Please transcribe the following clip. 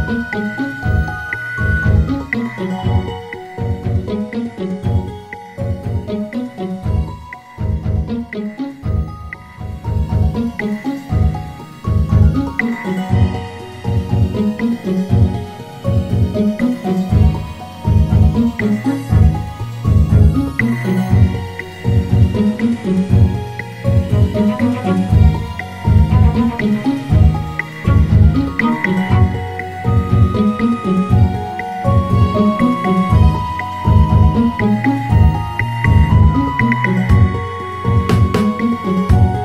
(no speech)